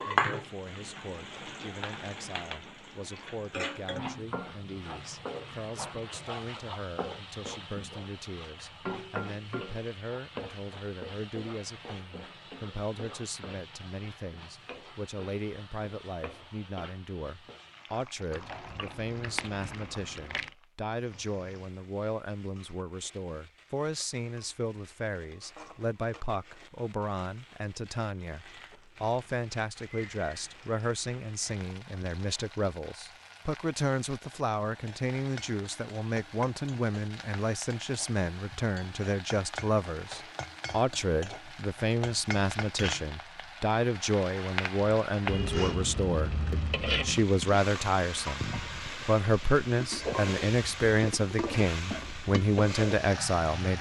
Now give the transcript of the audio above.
and therefore his court, even in exile, was a court of gallantry and ease. Karl spoke sternly to her until she burst into tears, and then he petted her and told her that her duty as a queen compelled her to submit to many things which a lady in private life need not endure. Oughtred, the famous mathematician, died of joy when the royal emblems were restored. Forest scene is filled with fairies, led by Puck, Oberon, and Titania, all fantastically dressed, rehearsing and singing in their mystic revels. Puck returns with the flower containing the juice that will make wanton women and licentious men return to their just lovers. Oughtred, the famous mathematician, died of joy when the royal emblems were restored. She was rather tiresome, but her pertness and the inexperience of the king when he went into exile made